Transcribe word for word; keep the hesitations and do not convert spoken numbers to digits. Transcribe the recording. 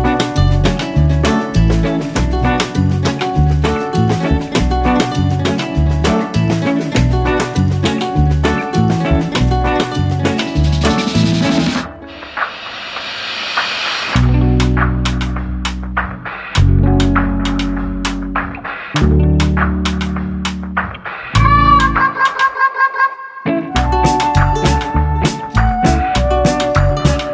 (no speech)